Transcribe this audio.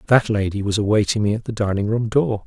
That lady was awaiting me at the dining-room door.